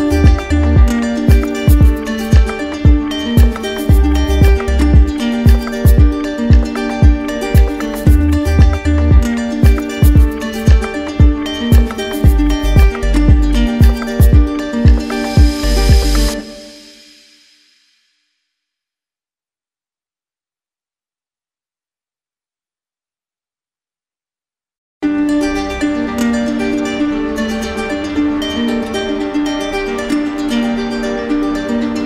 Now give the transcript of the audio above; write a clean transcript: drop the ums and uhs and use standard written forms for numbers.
(no speech)